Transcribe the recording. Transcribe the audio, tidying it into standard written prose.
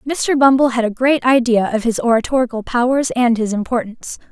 Mr. Bumble had a great idea of his oratorical powers and his importance.